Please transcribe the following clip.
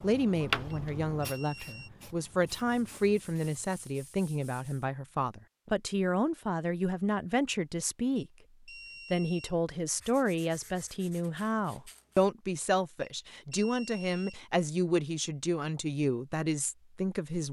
Lady Mabel, when her young lover left her, was for a time freed from the necessity of thinking about him by her father. "But to your own father you have not ventured to speak." Then he told his story as best he knew how. "Don't be selfish. Do unto him as you would he should do unto you. That is, think of his